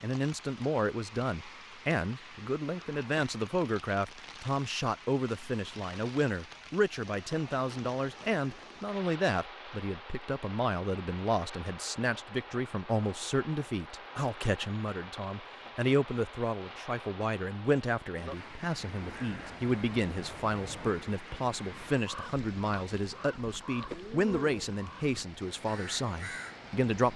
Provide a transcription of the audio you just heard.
In an instant more, it was done. And, a good length in advance of the Foger craft, Tom shot over the finish line, a winner, richer by $10,000, and, not only that, but he had picked up a mile that had been lost and had snatched victory from almost certain defeat. "I'll catch him," muttered Tom, and he opened the throttle a trifle wider and went after Andy, passing him with ease. He would begin his final spurt and, if possible, finish the 100 miles at his utmost speed, win the race, and then hasten to his father's side. Begin to drop